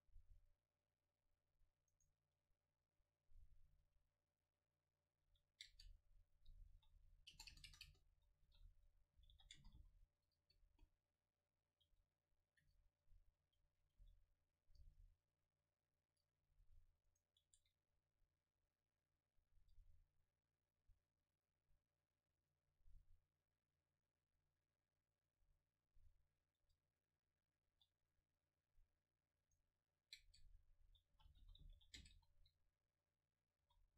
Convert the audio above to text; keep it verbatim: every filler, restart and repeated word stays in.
(no speech)